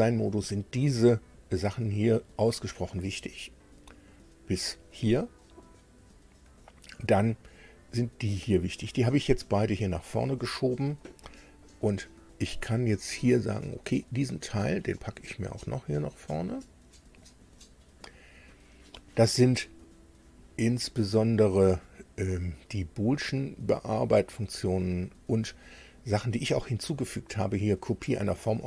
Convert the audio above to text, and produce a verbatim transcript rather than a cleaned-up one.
Modus sind diese Sachen hier ausgesprochen wichtig. Bis hier. Dann sind die hier wichtig. Die habe ich jetzt beide hier nach vorne geschoben. Und ich kann jetzt hier sagen, okay, diesen Teil, den packe ich mir auch noch hier nach vorne. Das sind insbesondere ähm, die Boolschen Bearbeitfunktionen und Sachen, die ich auch hinzugefügt habe. Hier Kopie einer Form